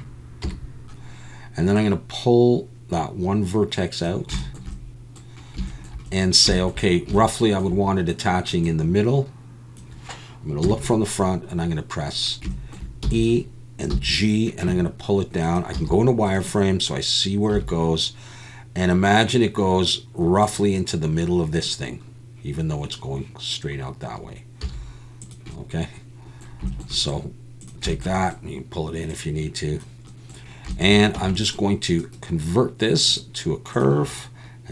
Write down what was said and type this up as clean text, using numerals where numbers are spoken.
And then I'm going to pull that one vertex out and say, okay, roughly I would want it attaching in the middle. I'm going to look from the front and I'm going to press E and G and I'm going to pull it down. I can go into wireframe so I see where it goes, and imagine it goes roughly into the middle of this thing, even though it's going straight out that way. Okay, so take that and you can pull it in if you need to. And I'm just going to convert this to a curve